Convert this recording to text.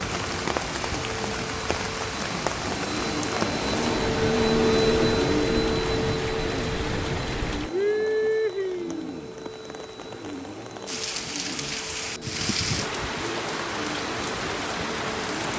(no speech)